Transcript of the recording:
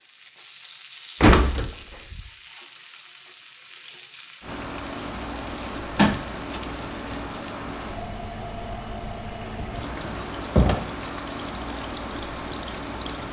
(no speech)